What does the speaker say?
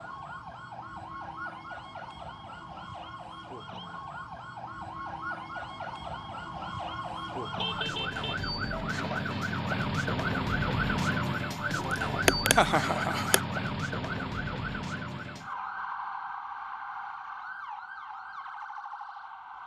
(no speech)